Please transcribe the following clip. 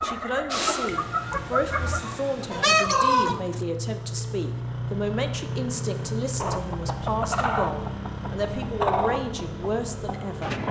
She could only see, for if Mr. Thornton had indeed made the attempt to speak, the momentary instinct to listen to him was past and gone, and their people were raging worse than ever.